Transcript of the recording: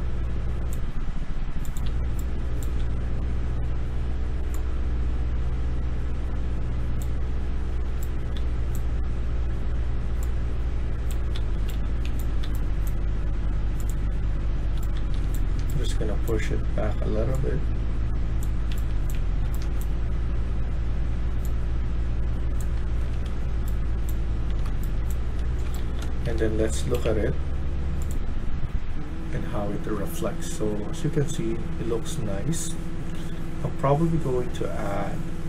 Just gonna push it back a little bit. And then let's look at it and how it reflects. So as you can see, it looks nice. I'm probably going to add